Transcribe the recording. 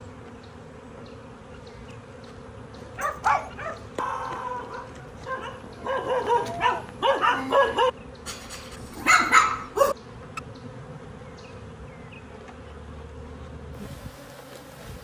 (no speech)